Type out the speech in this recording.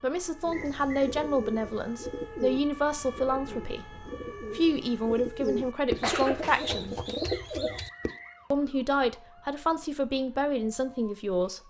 But Mr. Thornton had no general benevolence, no universal philanthropy. Few even would have given him credit for strong actions. The woman who died had a fancy for being buried in something of yours.